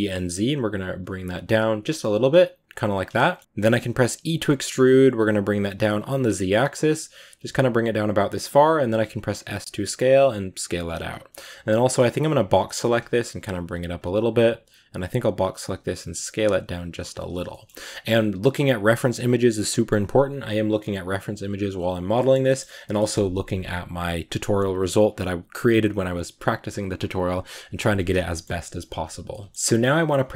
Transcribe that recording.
and Z, and we're going to bring that down just a little bit, kind of like that. Then I can press E to extrude. We're going to bring that down on the Z axis, just kind of bring it down about this far, and then I can press S to scale and scale that out. And then also I think I'm going to box select this and kind of bring it up a little bit. And I think I'll box select this and scale it down just a little. And looking at reference images is super important. I am looking at reference images while I'm modeling this, and also looking at my tutorial result that I created when I was practicing the tutorial and trying to get it as best as possible. So now I want to